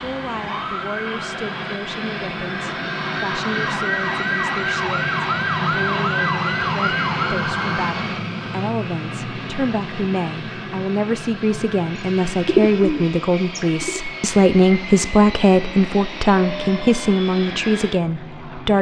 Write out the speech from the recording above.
For a while, the warriors stood flourishing their weapons, flashing their swords against their shields, and boiling over with red thirst for battle. At all events, turn back who may, I will never see Greece again unless I carry with me the Golden Fleece. His lightning, his black head and forked tongue came hissing among the trees again,